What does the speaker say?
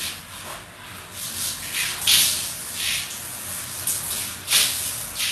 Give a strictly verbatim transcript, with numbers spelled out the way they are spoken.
(no speech)